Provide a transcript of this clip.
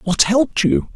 What helped you?